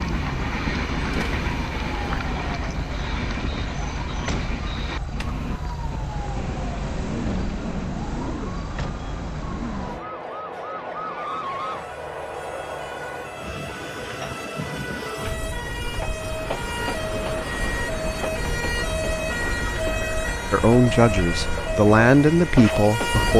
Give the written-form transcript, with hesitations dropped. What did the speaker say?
Their own judges, the land and the people,